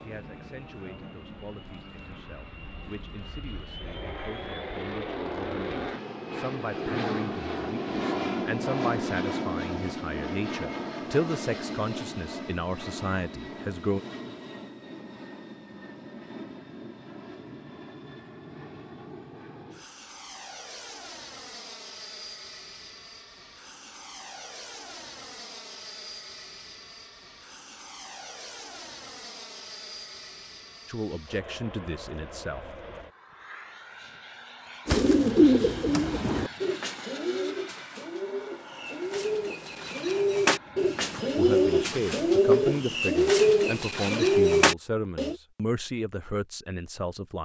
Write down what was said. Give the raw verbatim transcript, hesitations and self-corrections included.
She has accentuated those qualities in herself, which insidiously impose their bondage over her mate, some by pandering to his weakness, and some by satisfying his higher nature, till the sex consciousness in our society has grown objection to this in itself. Who have been shaved, accompany the frigate, and perform the funeral ceremonies, mercy of the hurts and insults of life.